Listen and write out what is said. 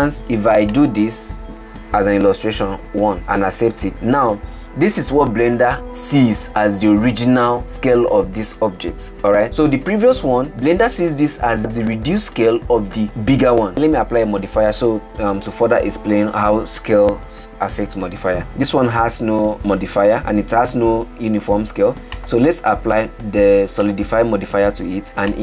if I do this as an illustration 1 and accept it, now this is what Blender sees as the original scale of these objects. Alright, so the previous one, Blender sees this as the reduced scale of the bigger one. Let me apply a modifier so to further explain how scales affect modifier. This one has no modifier and it has no uniform scale, so let's apply the solidify modifier to it and